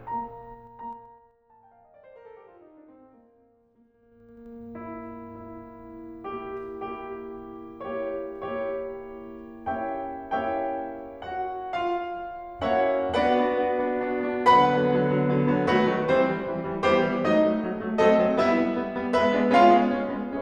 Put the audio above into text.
(no speech)